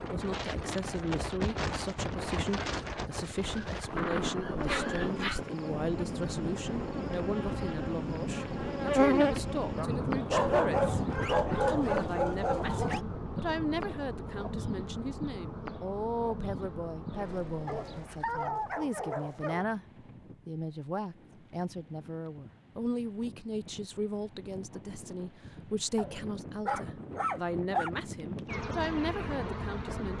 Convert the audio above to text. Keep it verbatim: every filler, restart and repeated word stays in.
Was not the excessive mystery of such a position a sufficient explanation of the strangest and wildest resolution? I wandered in at La Roche. The train never stopped till it reached Paris. Not only have I never met him, but I have never heard the Countess mention his name. Oh, peddler boy, peddler boy, I said to him. Please give me a banana. The image of wax answered never a word. Only weak natures revolt against the destiny which they cannot alter. I never met him, but I have never heard the Countess mention